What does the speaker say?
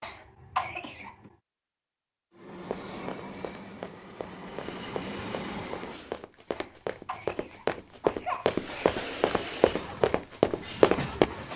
(no speech)